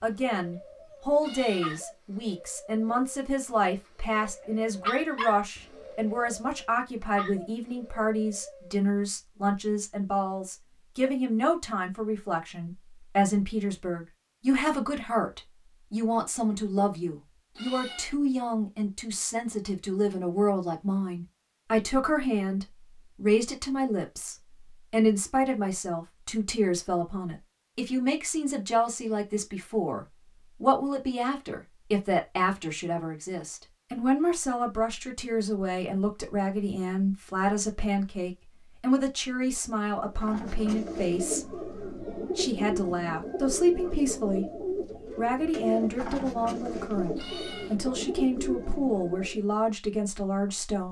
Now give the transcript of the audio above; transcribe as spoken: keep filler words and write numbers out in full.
Again, whole days, weeks, and months of his life passed in as great a rush and were as much occupied with evening parties, dinners, lunches, and balls, giving him no time for reflection, as in Petersburg. You have a good heart. You want someone to love you. You are too young and too sensitive to live in a world like mine. I took her hand, raised it to my lips, and in spite of myself, two tears fell upon it. If you make scenes of jealousy like this before, what will it be after, if that after should ever exist? And when Marcella brushed her tears away and looked at Raggedy Ann, flat as a pancake, and with a cheery smile upon her painted face, she had to laugh. Though sleeping peacefully, Raggedy Ann drifted along with the current until she came to a pool where she lodged against a large stone.